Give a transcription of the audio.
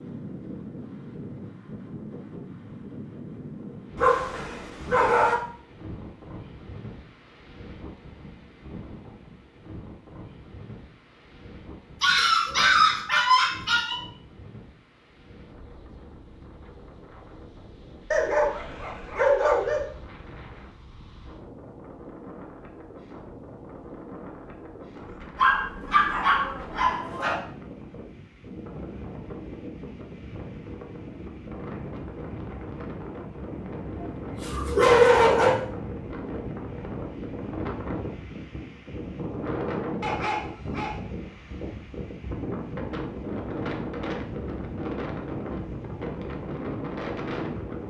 (no speech)